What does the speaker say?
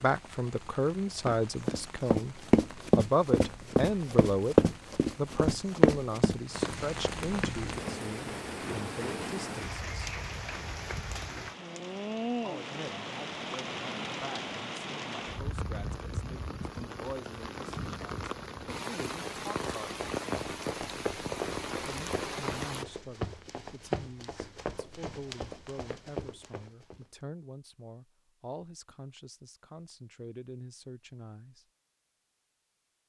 back from the curving sides of this cone. Above it and below it, the pressing luminosity stretched into its infinite distances. He turned once more, all his consciousness concentrated in his searching eyes.